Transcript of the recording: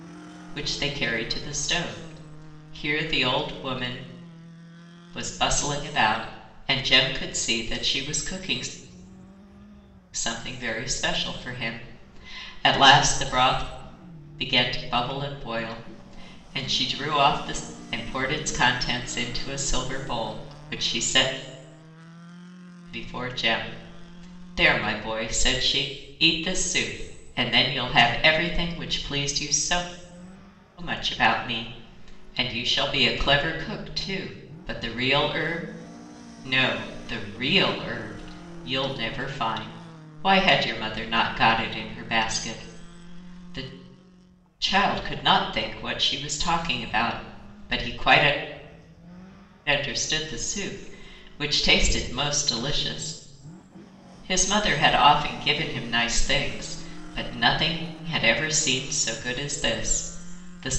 which they carried to the stove. Here the old woman was bustling about, and Jem could see that she was cooking something very special for him. At last the broth began to bubble and boil, and she drew off and poured its contents into a silver bowl, which she set before Jem. "There, my boy," said she, "eat this soup, and then you'll have everything which pleased you so much about me. And you shall be a clever cook too, but the real herb, no, the real herb, you'll never find. Why had your mother not got it in her basket?" The child could not think what she was talking about, but he quite understood the soup, which tasted most delicious. His mother had often given him nice things, but nothing had ever seemed so good as this.